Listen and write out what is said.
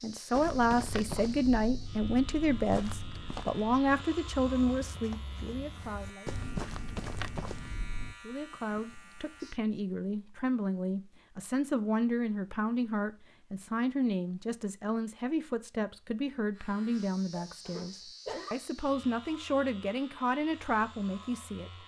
And so at last they said good night and went to their beds, but long after the children were asleep, Julia Cloud took the pen eagerly, tremblingly, a sense of wonder in her pounding heart, and signed her name just as Ellen's heavy footsteps could be heard pounding down the back stairs. "I suppose nothing short of getting caught in a trap will make you see it,"